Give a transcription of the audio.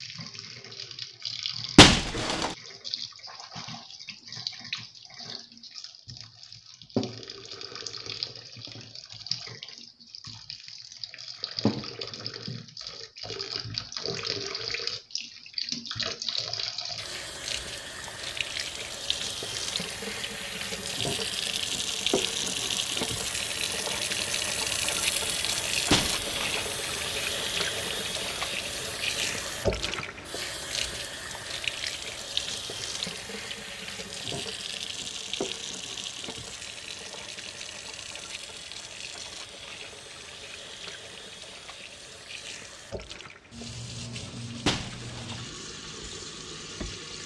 (no speech)